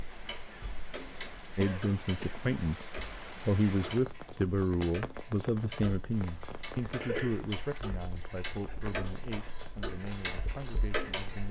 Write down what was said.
made Vincent's acquaintance, while he was with de Bérulle, was of the same opinion. In 1552 it was recognized by Pope Urban VIII under the name of the Congregation of the